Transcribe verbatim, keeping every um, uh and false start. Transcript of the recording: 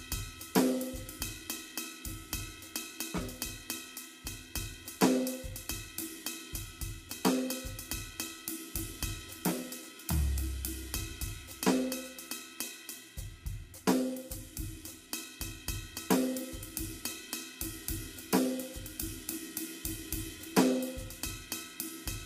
(no speech)